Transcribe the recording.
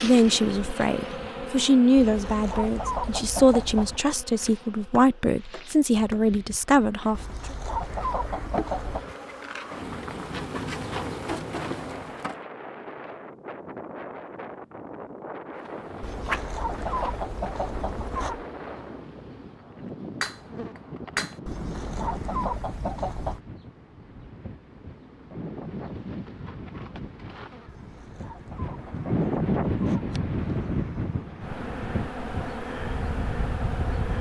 Then she was afraid, for she knew those bad birds, and she saw that she must trust her secret with Whitebird, since he had already discovered half the truth.